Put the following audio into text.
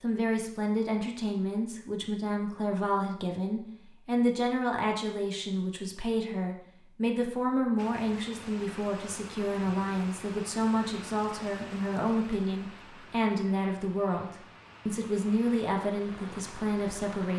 some very splendid entertainments which Madame Clerval had given, and the general adulation which was paid her, made the former more anxious than before to secure an alliance that would so much exalt her in her own opinion and in that of the world, since it was nearly evident that this plan of separation